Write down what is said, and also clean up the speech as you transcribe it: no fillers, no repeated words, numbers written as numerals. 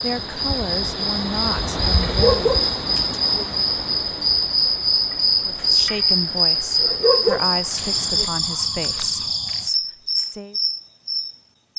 Their colors were not unvaried. With shaken voice, her eyes fixed upon his face, save